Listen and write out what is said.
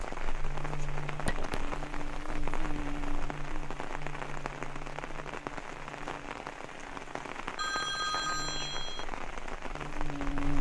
(no speech)